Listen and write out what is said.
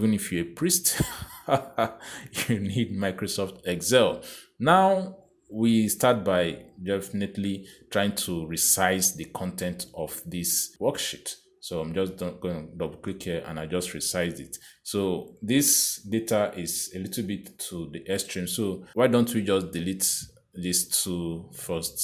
even if you're a priest, you need Microsoft Excel. Now, we start by definitely trying to resize the content of this worksheet. So I'm just going to double click here and I just resized it. So this data is a little bit to the extreme. So why don't we just delete these two first